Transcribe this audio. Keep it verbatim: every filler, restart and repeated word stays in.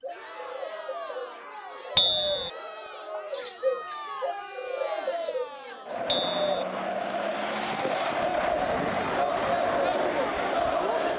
(no speech)